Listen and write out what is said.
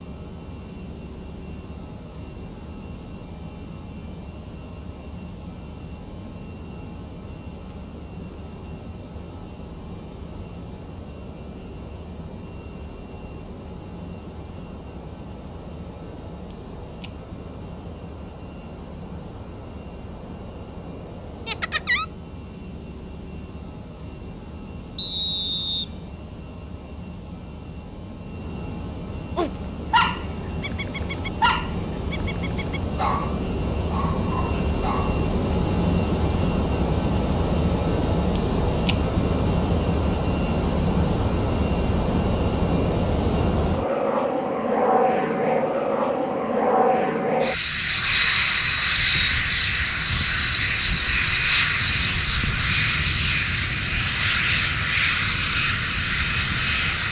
(no speech)